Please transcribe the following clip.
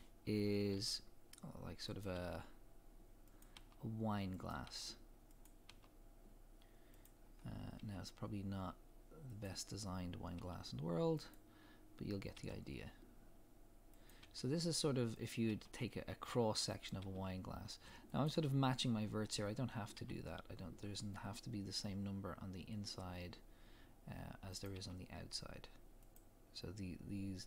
is like sort of a wine glass. Now it's probably not the best designed wine glass in the world, but you'll get the idea. So this is sort of if you take a cross section of a wine glass. Now I'm sort of matching my verts here. I don't have to do that. There doesn't have to be the same number on the inside as there is on the outside. So these